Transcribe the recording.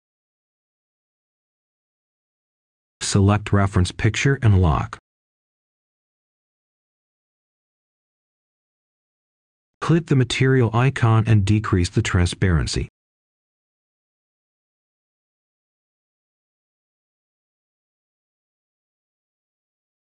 Select Reference Picture and lock. Click the material icon and decrease the transparency.